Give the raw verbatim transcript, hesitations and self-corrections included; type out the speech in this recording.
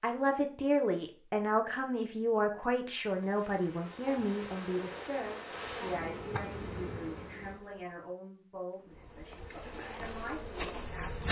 I love it dearly, and I'll come if you are quite sure nobody will hear me or be disturbed. Yeah, I feel like you trembling at her own boldness as she felt unlikely to ask